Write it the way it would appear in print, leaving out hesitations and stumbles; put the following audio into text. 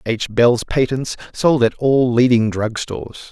H. Bell's patents sold at all leading drugstores.